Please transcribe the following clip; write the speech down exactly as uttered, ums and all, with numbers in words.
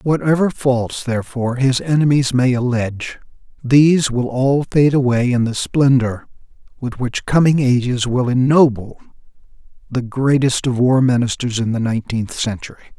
Whatever faults, therefore, his enemies may allege, these will all fade away in the splendor with which coming ages will ennoble the greatest of war ministers in the nineteenth century.